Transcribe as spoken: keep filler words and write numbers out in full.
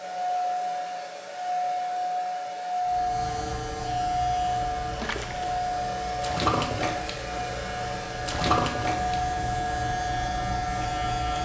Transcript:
(no speech)